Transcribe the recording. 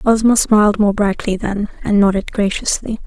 Ozma smiled more brightly then, and nodded graciously.